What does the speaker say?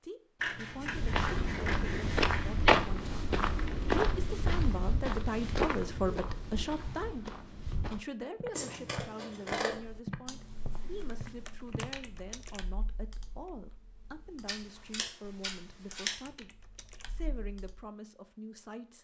See, you pointed at the important point. Who is the sandbar that the tide covers for but a short time? And should there be other ships crowding the river near this point, we must slip through there then or not at all. Up and down the streets for a moment before starting, savoring the promise of new sights